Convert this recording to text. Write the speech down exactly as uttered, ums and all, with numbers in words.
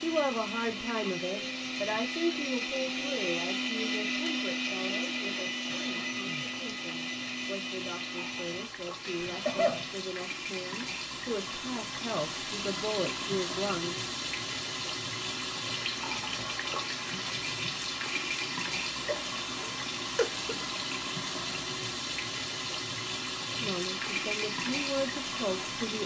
You have a hard time of it, but I think you will pull through. I see you're temperate fellows with a stunning constitution, was the doctor's verdict as he left us for the next man, who was past help with a bullet through his lungs. Moment to send a few words of hope to the